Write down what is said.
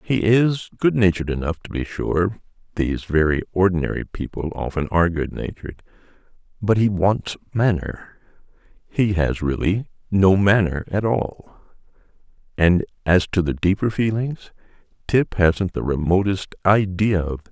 He is good-natured enough to be sure. These very ordinary people often are good-natured. But he wants manner. He has really no manner at all. And as to the deeper feelings, Tip hasn't the remotest idea of